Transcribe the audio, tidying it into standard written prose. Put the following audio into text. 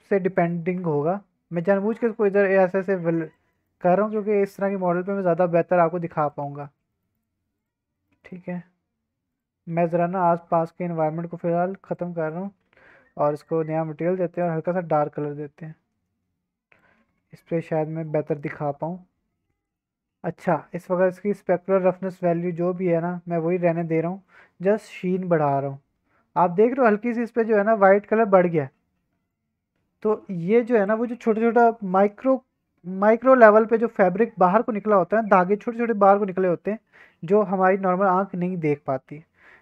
से डिपेंडिंग होगा। मैं जानबूझ के इसको इधर ऐसे कर रहा हूँ क्योंकि इस तरह के मॉडल पे मैं ज़्यादा बेहतर आपको दिखा पाऊँगा। ठीक है, मैं ज़रा ना आस पास के इन्वायरमेंट को फ़िलहाल ख़त्म कर रहा हूँ और इसको नया मटेरियल देते हैं और हल्का सा डार्क कलर देते हैं, इस पर शायद मैं बेहतर दिखा पाऊँ। अच्छा, इस वक्त इसकी स्पेकुलर रफनेस वैल्यू जो भी है ना मैं वही रहने दे रहा हूँ, जस्ट शीन बढ़ा रहा हूँ। आप देख रहे हो हल्की सी इस पर जो है ना वाइट कलर बढ़ गया। तो ये जो है ना वो जो छोटा छोटा माइक्रो लेवल पे जो फैब्रिक बाहर को निकला होता है, धागे छोटे छोटे बाहर को निकले होते हैं जो हमारी नॉर्मल आंख नहीं देख पाती।